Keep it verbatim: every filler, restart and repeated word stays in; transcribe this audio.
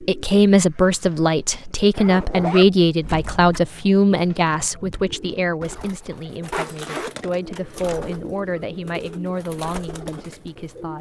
It came as a burst of light, taken up and radiated by clouds of fume and gas with which the air was instantly impregnated, enjoyed to the full in order that he might ignore the longing than to speak his thought.